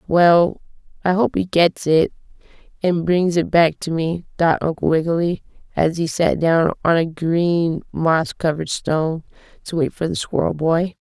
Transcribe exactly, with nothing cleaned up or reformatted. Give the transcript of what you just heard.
Well, I hope he gets it and brings it back to me, thought Uncle Wiggily, as he sat down on a green moss-covered stone to wait for the squirrel boy.